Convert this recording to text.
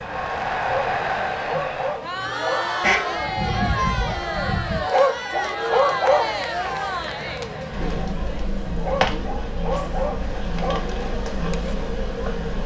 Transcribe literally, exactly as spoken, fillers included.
(no speech)